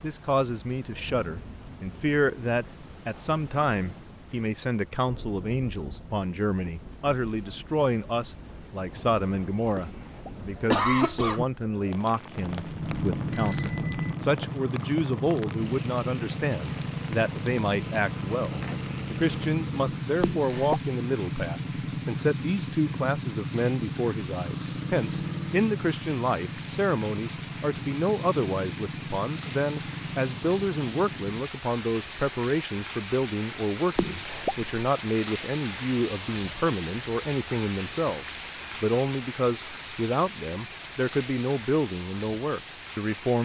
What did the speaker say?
This causes me to shudder, and fear that at some time he may send a council of angels upon Germany, utterly destroying us like Sodom and Gomorrah, because we so wantonly mock him with the council. Such were the Jews of old, who would not understand, that they might act well. The Christian must therefore walk in the middle path, and set these two classes of men before his eyes. Hence, in the Christian life, ceremonies are to be no otherwise looked upon than as builders and workmen look upon those preparations for building or working, which are not made with any view of being permanent or anything in themselves, but only because without them there could be no building and no work. The Reformed